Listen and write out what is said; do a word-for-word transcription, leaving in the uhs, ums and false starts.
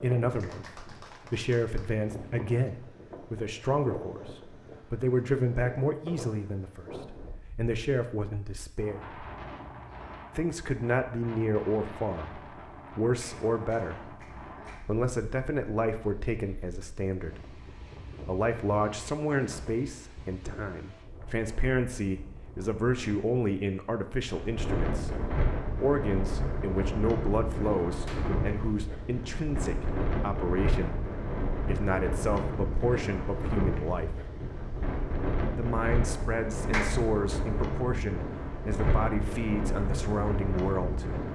In another month, the sheriff advanced again with a stronger force, but they were driven back more easily than the first, and the sheriff was in despair. Things could not be near or far, worse or better, unless a definite life were taken as a standard. A life lodged somewhere in space and time. Transparency is a virtue only in artificial instruments, organs in which no blood flows and whose intrinsic operation is not itself a portion of human life. The mind spreads and soars in proportion as the body feeds on the surrounding world.